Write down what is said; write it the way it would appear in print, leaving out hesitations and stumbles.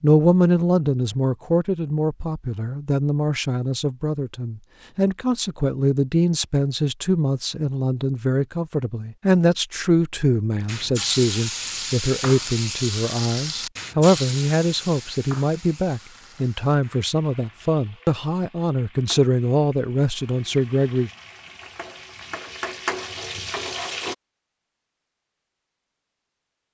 No woman in London is more courted and more popular than the Marchioness of Brotherton, and consequently the Dean spends his 2 months in London very comfortably. "And that's true too, ma'am," said Susan, with her apron to her eyes. However, he had his hopes that he might be back in time for some of that fun, a high honour considering all that rested on Sir Gregory.